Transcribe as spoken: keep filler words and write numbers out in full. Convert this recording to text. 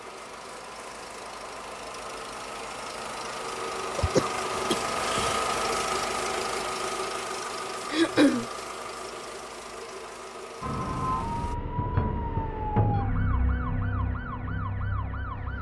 (no speech)